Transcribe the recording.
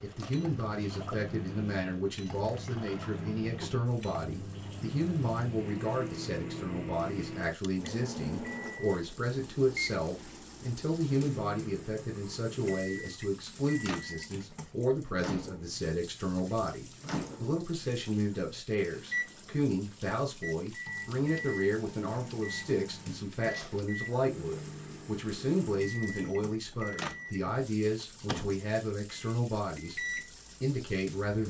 If the human body is affected in a manner which involves the nature of any external body, the human mind will regard the said external body as actually existing, or as present to itself, until the human body be affected in such a way as to exclude the existence or the presence of the said external body. The little procession moved upstairs, Cooney, the houseboy, bringing at the rear with an armful of sticks and some fat splinters of lightwood, which were soon blazing with an oily sputter. The ideas which we have of external bodies indicate rather